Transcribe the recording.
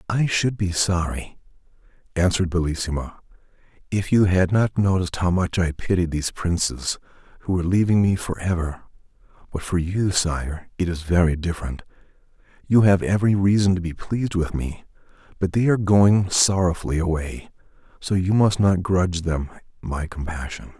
"I should be sorry," answered Bellissima, "if you had not noticed how much I pitied these princes who were leaving me forever. But for you, sire, it is very different. You have every reason to be pleased with me, but they are going sorrowfully away, so you must not grudge them my compassion."